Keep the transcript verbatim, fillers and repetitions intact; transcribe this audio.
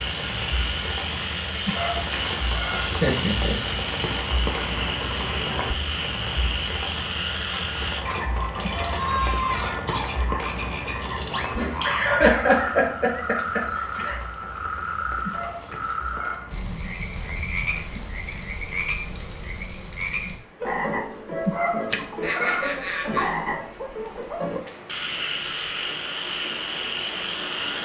(no speech)